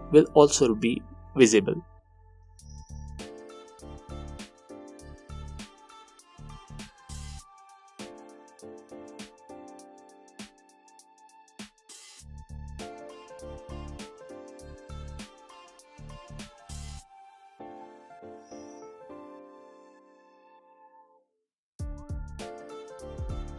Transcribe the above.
will also be visible.